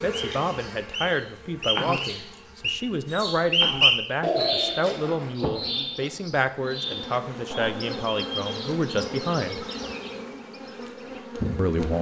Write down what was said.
Betsy Bobbin had tired her feet by walking, so she was now riding upon the back of the stout little mule, facing backwards and talking to Shaggy and Polychrome, who were just behind.